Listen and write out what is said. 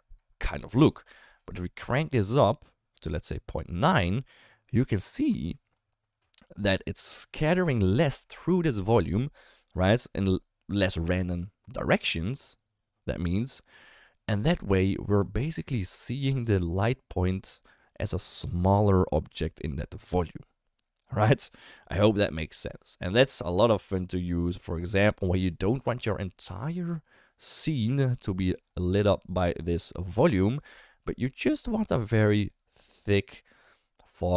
kind of look. But if we crank this up to, let's say, 0.9, you can see that it's scattering less through this volume, right, in less random directions, that means. And that way, we're basically seeing the light point as a smaller object in that volume, right? I hope that makes sense. And that's a lot of fun to use, for example, where you don't want your entire scene to be lit up by this volume, but you just want a very thick